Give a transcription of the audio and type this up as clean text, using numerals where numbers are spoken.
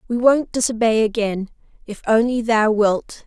We won't disobey again, if only thou wilt.